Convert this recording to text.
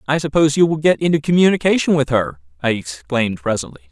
I suppose you will get into communication with her, I exclaimed presently.